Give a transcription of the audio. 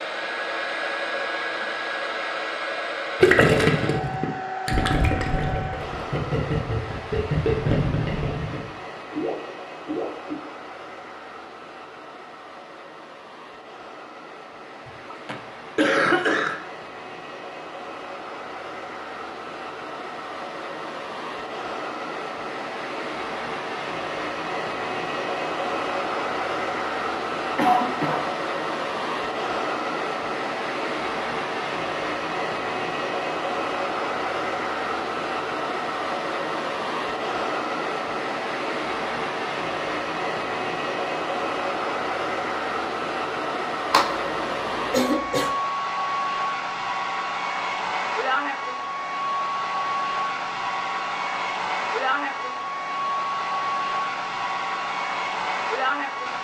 We all have to